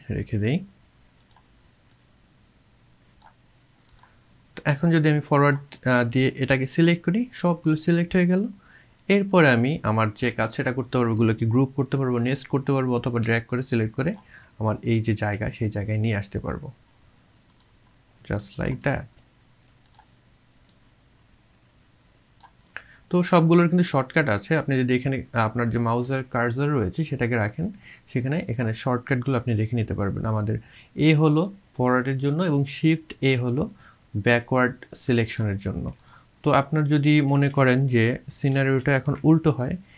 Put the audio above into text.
রেখে দেই। তো এখন যদি আমি ফরওয়ার্ড দিয়ে এটাকে সিলেক্ট করি, সবগুলো সিলেক্ট হয়ে গেল। এরপরে আমি আমার যে কাজ সেটা করতে পারবো, ওগুলোকে গ্রুপ করতে পারবো, নেস্ট করতে পারবো, অথবা ড্র্যাগ করে সিলেক্ট করে আমার এই যে জায়গা সেই জায়গায় নিয়ে আসতে পারবো, জাস্ট লাইক দ্যাট। তো সবগুলোর কিন্তু শর্টকাট আছে। আপনি যদি এখানে আপনার যে মাউসের কার্সার রয়েছে সেটাকে রাখেন, এখানে শর্টকাটগুলো আপনি দেখে নিতে পারবেন। আমাদের এ হলো ফরওয়ার্ডের জন্য এবং শিফট এ হলো ব্যাকওয়ার্ড সিলেকশনের জন্য। তো আপনার যদি মনে করেন যে সিনারিওটা এখন উল্টো হয়,